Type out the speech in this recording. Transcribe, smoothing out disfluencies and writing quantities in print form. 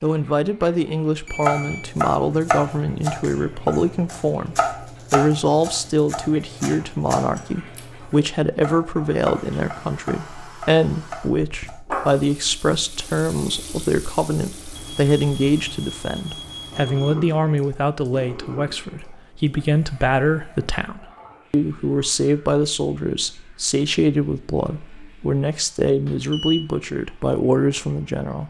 Though invited by the English Parliament to model their government into a republican form, they resolved still to adhere to monarchy, which had ever prevailed in their country, and which, by the express terms of their covenant, they had engaged to defend. Having led the army without delay to Wexford, he began to batter the town. Who were saved by the soldiers, satiated with blood, were next day miserably butchered by orders from the general.